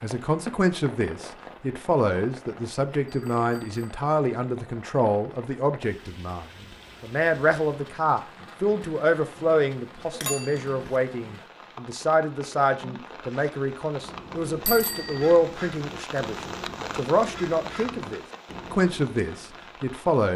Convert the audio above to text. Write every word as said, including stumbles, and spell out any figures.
As a consequence of this, it follows that the subjective mind is entirely under the control of the objective mind. The mad rattle of the cart filled to overflowing the possible measure of waiting, and decided the sergeant to make a reconnaissance. There was a post at the Royal Printing Establishment. Gavroche did not think of this. As a consequence of this, it follows